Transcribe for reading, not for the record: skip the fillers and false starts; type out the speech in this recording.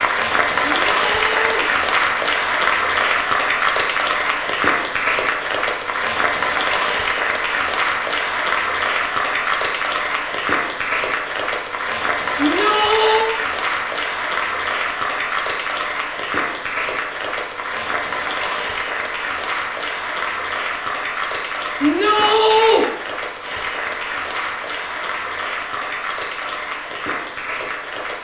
(no speech)